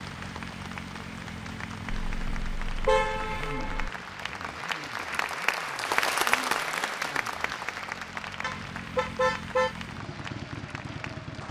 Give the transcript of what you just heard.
(no speech)